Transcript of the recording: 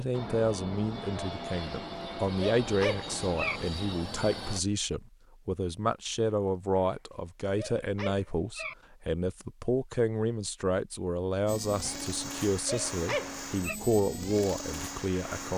10,000 men into the kingdom on the Adriatic side, and he will take possession with as much shadow of right of Gaeta and Naples, and if the poor king remonstrates or allows us to secure Sicily, he will call it war and declare a